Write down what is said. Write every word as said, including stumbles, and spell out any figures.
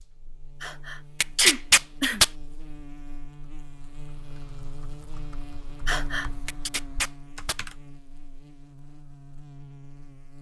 (no speech)